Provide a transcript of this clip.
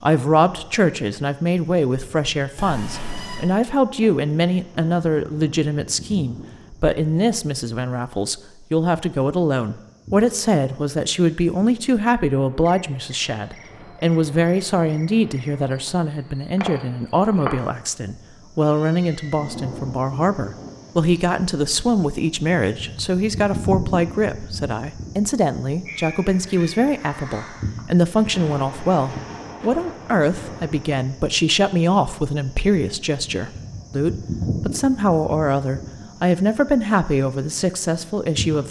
I've robbed churches, and I've made way with fresh air funds, and I've helped you in many another legitimate scheme. But in this, Mrs. Van Raffles, you'll have to go it alone." What it said was that she would be only too happy to oblige Mrs. Shadd, and was very sorry indeed to hear that her son had been injured in an automobile accident while running into Boston from Bar Harbor. "Well, he got into the swim with each marriage, so he's got a 4-ply grip," said I. Incidentally, Jakubinski was very affable, and the function went off well. "What on earth?" I began, but she shut me off with an imperious gesture. But somehow or other, I have never been happy over the successful issue of